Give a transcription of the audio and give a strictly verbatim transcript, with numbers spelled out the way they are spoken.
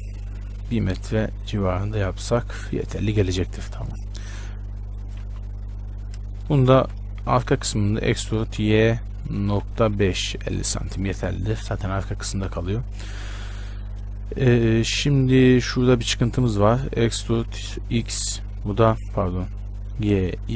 bir metre civarında yapsak yeterli gelecektir. Tamam. Bunda arka kısmında extrude y nokta beş elli santim yeterlidir. Zaten arka kısımda kalıyor. Ee, şimdi şurada bir çıkıntımız var. Extrude x, bu da pardon y